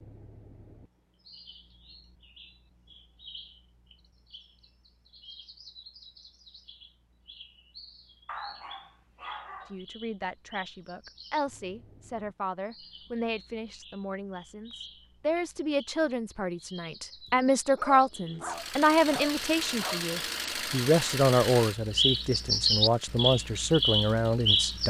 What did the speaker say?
You to read that trashy book. Elsie, said her father, when they had finished the morning lessons, there is to be a children's party tonight at Mr. Carlton's, and I have an invitation for you. We rested on our oars at a safe distance and watched the monster circling around in its